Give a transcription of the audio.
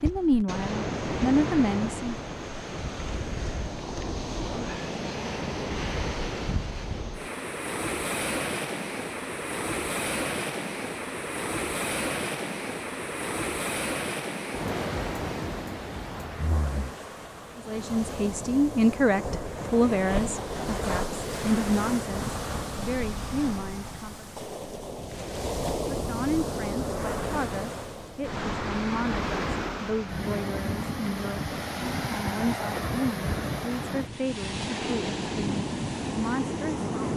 In the meanwhile, none of the men seemed... Translations hasty, incorrect, full of errors, of gaps, and of nonsense. Very few minds comprehend. Pushed on in France by progress, hit was from monographs, those loiterers in Europe. On one side only, leads her fatally to foolish things. Monstrous